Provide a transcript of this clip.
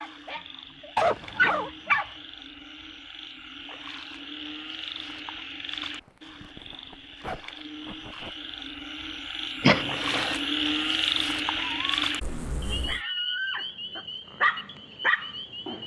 (no speech)